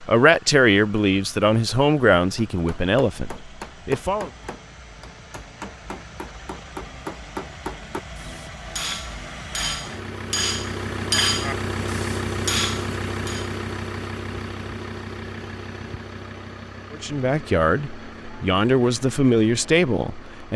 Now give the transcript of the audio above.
A rat terrier believes that on his home grounds he can whip an elephant. It follows. Backyard, yonder was the familiar stable.